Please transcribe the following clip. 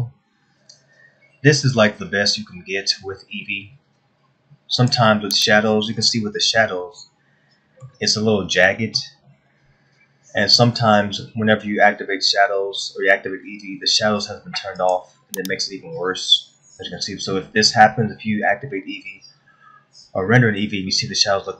This is like the best you can get with Eevee. Sometimes with shadows, you can see with the shadows, it's a little jagged. And sometimes whenever you activate shadows or you activate Eevee, the shadows has been turned off, and it makes it even worse, as you can see. So if this happens, if you activate Eevee or render an Eevee, you see the shadows look